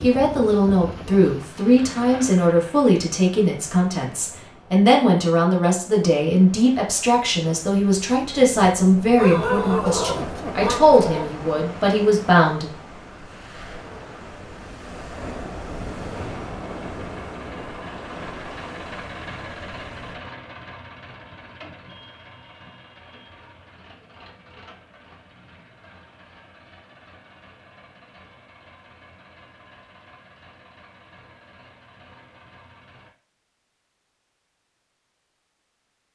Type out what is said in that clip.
He read the little note through 3 times in order fully to take in its contents, and then went around the rest of the day in deep abstraction as though he was trying to decide some very important question. I told him he would, but he was bound.